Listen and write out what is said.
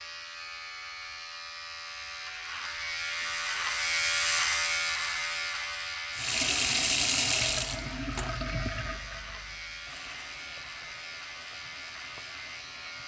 (no speech)